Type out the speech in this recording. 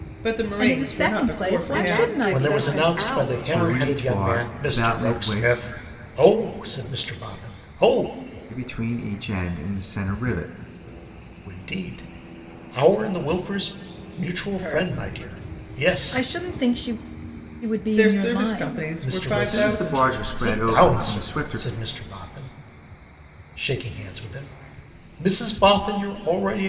But the Marines were not the place. Why shouldn't I? When there was announced by the hammer-headed young man, Mr. Brooks Smith. "Oh," said Mr. Bobbin. "Oh." Between each end and the center rivet. Indeed. Our and the Wilfers' mutual friend, my dear. Yes. I shouldn't think she would be in your service line. Companies were 5,000. As the bars were spread over on the swifter, said Mr. Boffin, shaking hands with him. "Mrs. Boffin, you're already